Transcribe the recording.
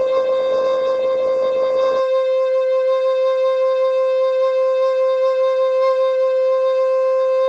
(no speech)